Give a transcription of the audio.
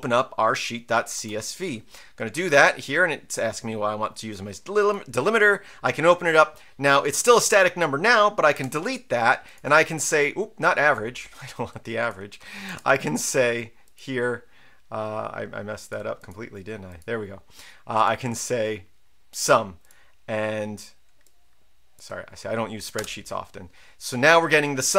open up our sheet.csv. I'm going to do that here, and it's asking me why I want to use my delimiter. I can open it up. Now, it's still a static number now, but I can delete that, and I can say, oop, not average. I don't want the average. I can say here, I messed that up completely, didn't I? There we go. I can say sum, and sorry, I don't use spreadsheets often. So now we're getting the sum.